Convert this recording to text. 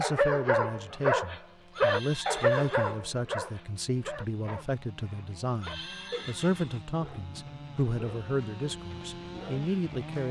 This affair was in agitation, and lists were making of such as they conceived to be well affected to their design. The servant of Tomkins, who had overheard their discourse, immediately carried